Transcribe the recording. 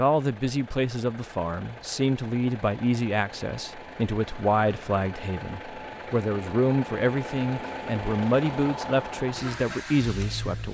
All the busy places of the farm seemed to lead by easy access into its wide flagged haven, where there was room for everything and where muddy boots left traces that were easily swept away.